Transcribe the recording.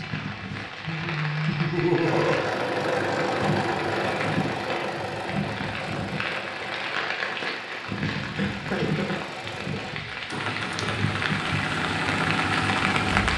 (no speech)